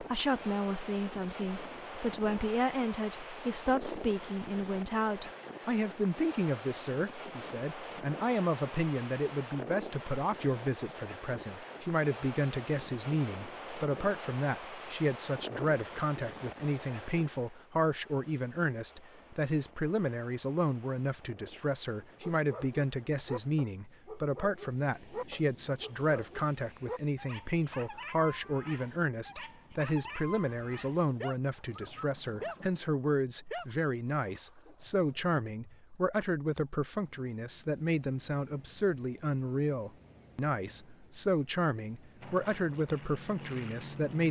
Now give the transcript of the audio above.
A shopman was saying something, but when Pierre entered, he stopped speaking and went out. "I have been thinking of this, sir," he said, "and I am of opinion that it would be best to put off your visit for the present." She might have begun to guess his meaning, but apart from that, she had such dread of contact with anything painful, harsh, or even earnest, that his preliminaries alone were enough to distress her. She might have begun to guess his meaning, but apart from that, she had such dread of contact with anything painful, harsh, or even earnest, that his preliminaries alone were enough to distress her. Hence her words, "very nice," "so charming," were uttered with a perfunctoriness that made them sound absurdly unreal. "Nice," "so charming," were uttered with a perfunctoriness that made